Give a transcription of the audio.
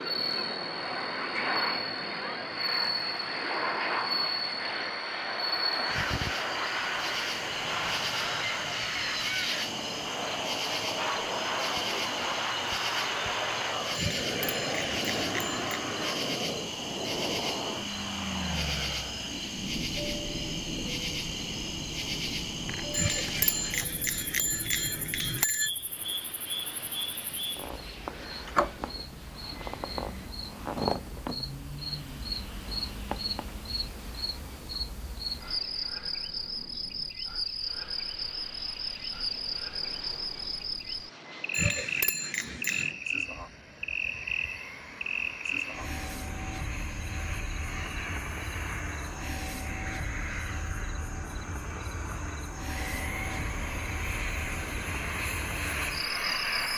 (no speech)